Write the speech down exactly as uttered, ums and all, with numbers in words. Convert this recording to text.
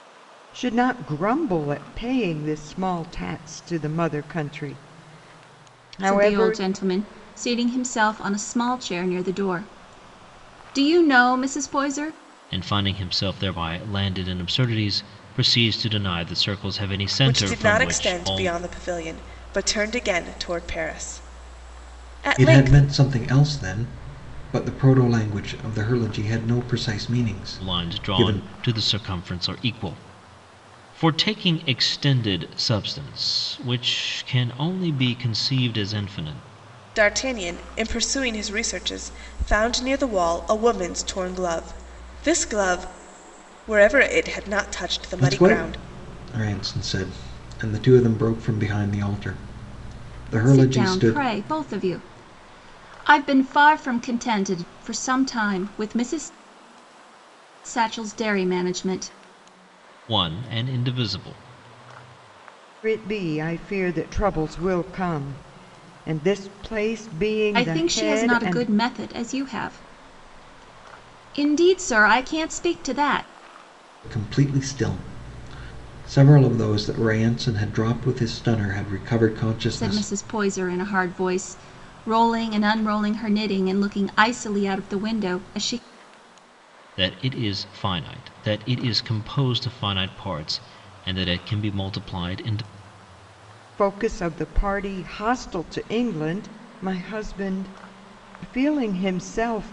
should not grumble at paying this small tax to the mother country. However, said the old gentleman, seating himself on a small chair near the door. Do you know, Missus Poyser? And finding himself thereby landed in absurdities, proceeds to deny that circles have any centre which did not extend all... beyond the pavilion, but turned again toward Paris. At it length... had meant something else then, but the proto-language of the Herligy had no precise meanings. Lines drawn given... to the circumference are equal. For taking extended substance, which can only be conceived as infinite. D'Artagnan, in pursuing his researches, found near the wall a woman's torn glove. This glove, wherever it had not touched the muddy ground. Aranson said, and the two of them broke from behind the altar. The Herligy stood... Sit down, pray, both of you. I've been far from contented for some time with Missus Satchel's dairy management. One and indivisible. It be, I fear that troubles will come, and this place being I the think she has not a good method, as you have. Indeed, sir, I can't speak to that. Completely still. Several of those that Rayanson had dropped with his stunner had recovered consciousness, said Missus Poyser in a hard voice, rolling and unrolling her knitting and looking icily out of the window as she... That it is finite, that it is composed of finite parts, and that it can be multiplied into... Focus of the party hostile to England, my husband, feeling himself